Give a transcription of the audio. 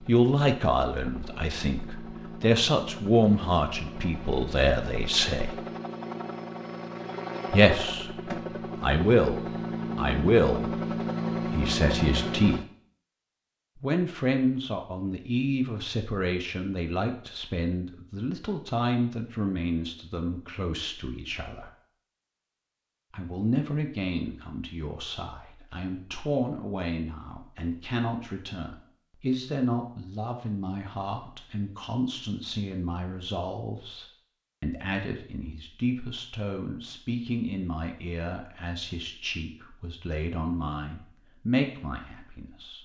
You'll like Ireland, I think. They're such warm-hearted people there, they say. Yes, I will, he set his teeth. When friends are on the eve of separation, they like to spend the little time that remains to them close to each other. I will never again come to your side. I am torn away now and cannot return. Is there not love in my heart and constancy in my resolves? And added in his deepest tone, speaking in my ear as his cheek was laid on mine, make my happiness.